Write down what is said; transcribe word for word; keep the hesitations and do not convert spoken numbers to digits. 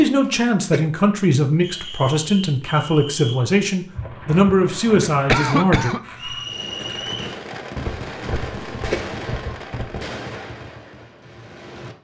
There is no chance that in countries of mixed Protestant and Catholic civilization, the number of suicides is larger.